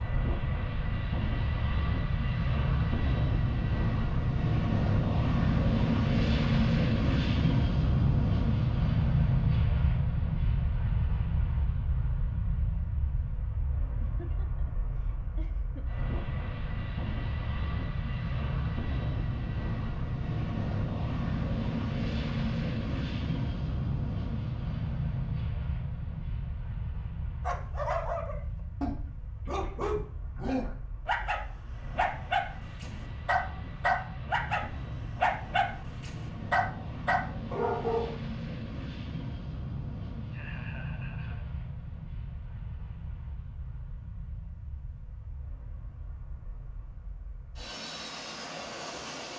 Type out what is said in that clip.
(no speech)